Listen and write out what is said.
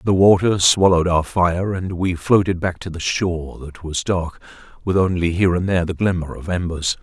The water swallowed our fire, and we floated back to the shore that was dark, with only here and there the glimmer of embers.